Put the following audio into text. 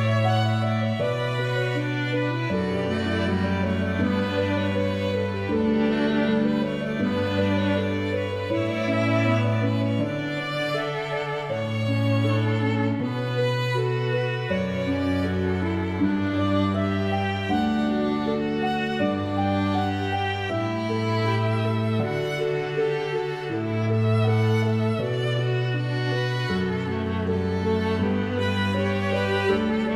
(no speech)